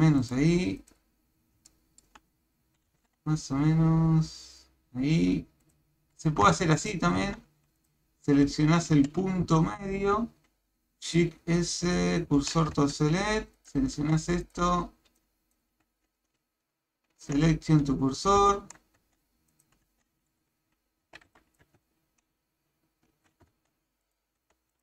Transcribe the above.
menos ahí. Más o menos ahí. Se puede hacer así también. Seleccionás el punto medio. Shift S, cursor to select. Seleccionás esto. Selection tu cursor.